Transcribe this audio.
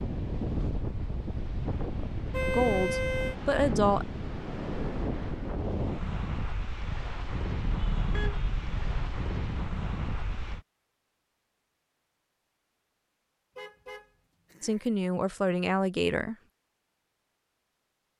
Gold, but adult. Canoe or floating alligator.